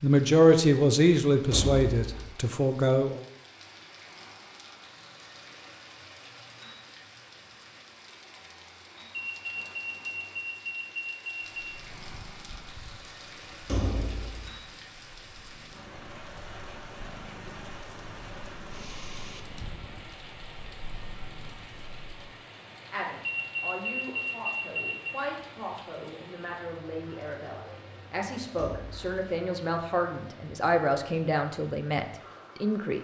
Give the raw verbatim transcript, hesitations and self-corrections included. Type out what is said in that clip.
The majority was easily persuaded to forego Adam, are you thoughtful, quite thoughtful, in the matter of Lady Arabella? As he spoke, Sir Nathaniel's mouth hardened and his eyebrows came down till they met. Increase.